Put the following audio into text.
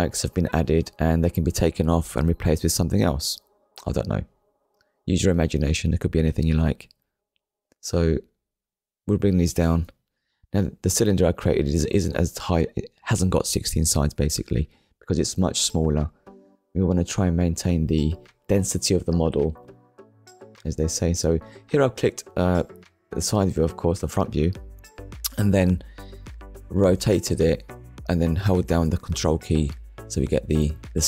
have been added and they can be taken off and replaced with something else. I don't know. Use your imagination. It could be anything you like. So we'll bring these down. Now the cylinder I created isn't as high. It hasn't got 16 sides basically because it's much smaller. We want to try and maintain the density of the model, as they say. So here I've clicked the side view, of course, the front view, and then rotated it and then held down the control key so we get the